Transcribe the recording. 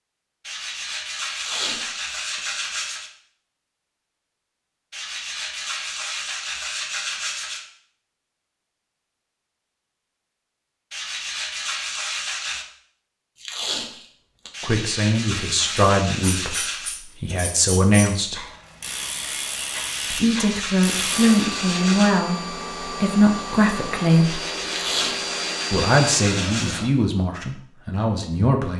Quicksand with his strident whoop, he had so announced. Edith wrote fluently and well, if not graphically. Well, I'd say to you if you was Marshall, and I was in your place,